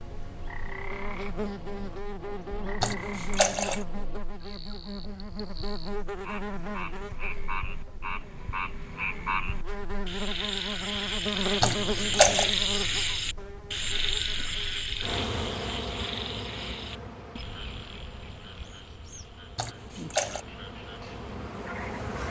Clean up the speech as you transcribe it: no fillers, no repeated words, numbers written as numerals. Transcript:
(no speech)